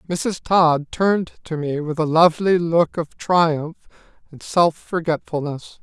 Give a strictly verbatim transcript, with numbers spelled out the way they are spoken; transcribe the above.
Missus Todd turned to me with a lovely look of triumph and self-forgetfulness.